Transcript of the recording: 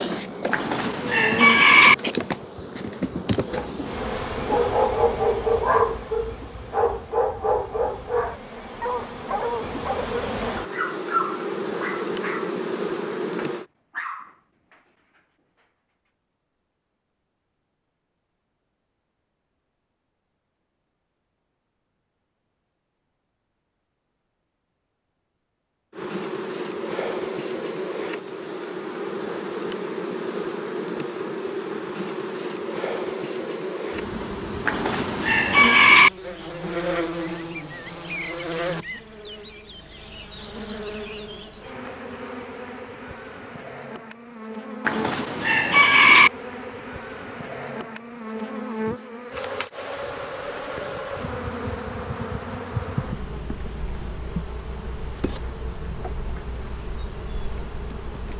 (no speech)